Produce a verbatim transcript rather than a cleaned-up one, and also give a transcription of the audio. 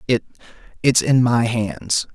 It, it's in my hands.